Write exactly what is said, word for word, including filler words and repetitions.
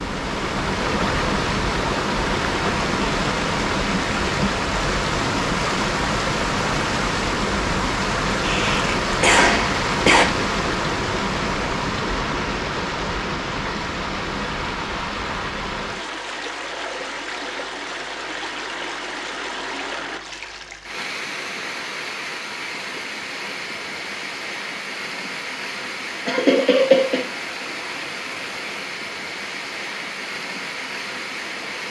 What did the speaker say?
(no speech)